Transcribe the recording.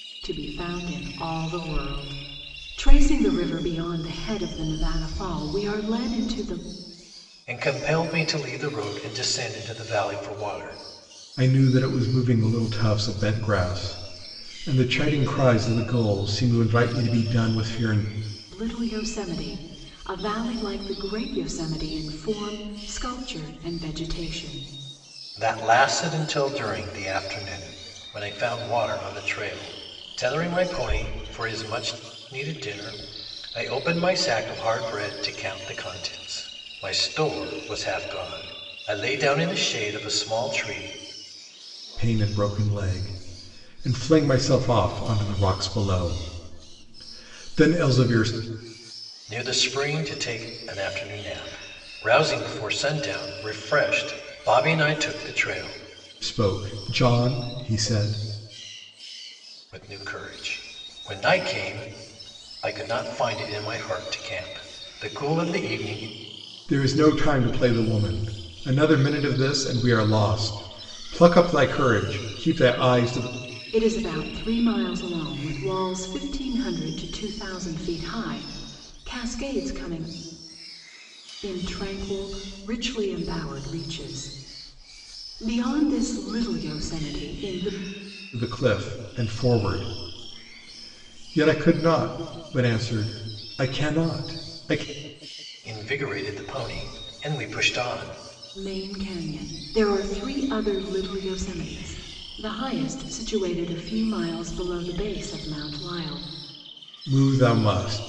to be found in all the world. Tracing the river beyond the head of the Nevada Fall, we are led into the... and compelled me to leave the road and descend into the valley for water. I knew that it was moving the little tufts of bent grass, and the chiding cries of the gulls seemed to invite me to be done with fear and... Little Yosemite, a valley like the Great Yosemite in form, sculpture, and vegetation. That lasted until during the afternoon, when I found water on the trail. Tethering my pony for his much-needed dinner, I opened my sack of hard bread to count the contents. My store was half gone. I lay down in the shade of a small tree, pain and broken leg, and fling myself off onto the rocks below. Then Elzevir near the spring to take an afternoon nap. Rousing before sundown, refreshed, Bobby and I took the trail. Spoke. "John," he said, with new courage. When night came, I could not find it in my heart to camp. The cool of the evening... There is no time to play the woman. Another minute of this and we are lost. Pluck up thy courage. Keep thy eyes to the... It is about 3 miles long, with walls 1,500 to 2,000 feet high, cascades coming in tranquil, richly embowered reaches. Beyond this little Yosemite, in the cliff and forward. Yet I could not, but answered, "I cannot. Invigorated the pony, and we pushed on. Main Canyon. There are 3 other little Yosemites, the highest situated a few miles below the base of Mount Lyell. Move thou must.